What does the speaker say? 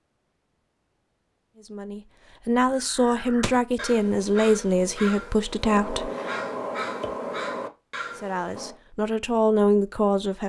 his money, and Alice saw him drag it in as lazily as he had pushed it out. Said Alice, not at all knowing the cause of her